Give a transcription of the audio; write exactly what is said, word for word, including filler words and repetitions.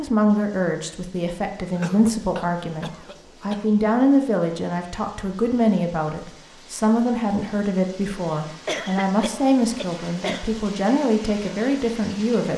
As Munger urged with the effect of invincible argument, "I've been down in the village and I've talked to a good many about it. Some of them hadn't heard of it before, and I must say, Miss Kilburn, that people generally take a very different view of it